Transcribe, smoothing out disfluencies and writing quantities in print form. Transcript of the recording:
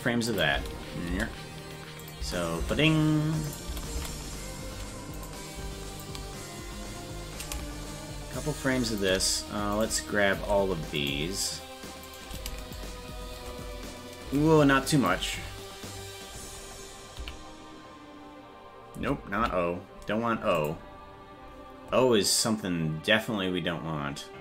frames of that. So, ba-ding! Couple frames of this. Let's grab all of these. Whoa, not too much. Nope, not O. Don't want O. O is something definitely we don't want.